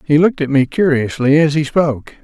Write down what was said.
He looked at me curiously as he spoke.